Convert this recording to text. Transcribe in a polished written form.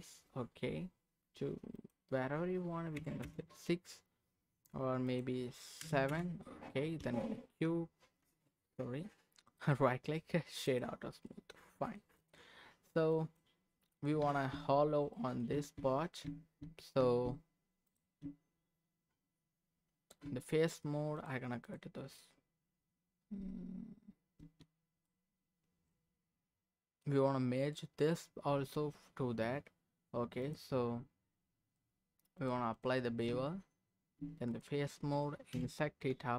Okay, to wherever you want, we can set 6 or maybe 7. Okay, then cube, sorry, right click, shade auto smooth. Fine. So we want to hollow on this part. So in the face mode, I'm gonna go to this. We want to merge this also to that. Okay, so we want to apply the bevel. Then the face mode, insect it up